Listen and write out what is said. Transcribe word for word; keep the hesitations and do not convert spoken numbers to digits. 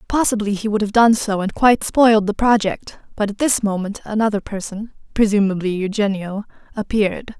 Possibly he would have done so and quite spoiled the project, but at this moment another person, presumably Eugenio, appeared.